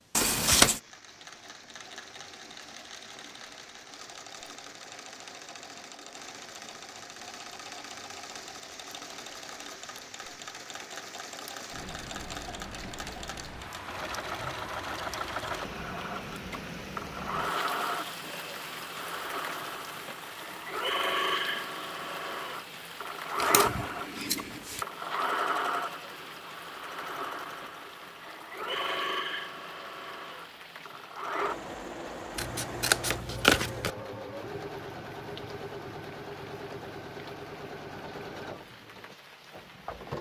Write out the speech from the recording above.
(no speech)